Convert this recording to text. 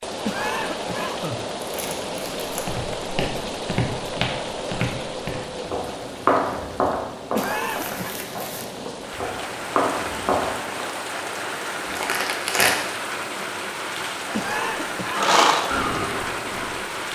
(no speech)